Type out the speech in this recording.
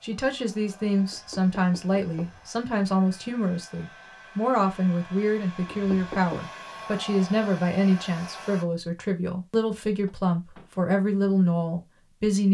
She touches these themes sometimes lightly, sometimes almost humorously, more often with weird and peculiar power, but she is never by any chance frivolous or trivial. Little figure plump, for every little knoll, busy